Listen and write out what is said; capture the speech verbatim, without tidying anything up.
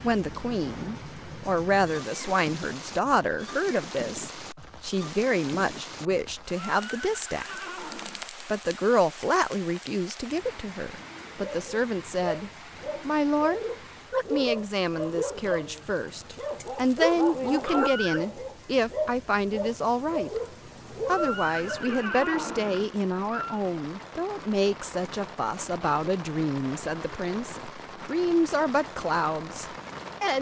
When the queen, or rather the swineherd's daughter, heard of this, she very much wished to have the distaff, but the girl flatly refused to give it to her. But the servant said, "My lord, let me examine this carriage first, and then you can get in if I find it is all right. Otherwise, we had better stay in our own." "Don't make such a fuss about a dream," said the prince. "Dreams are but clouds,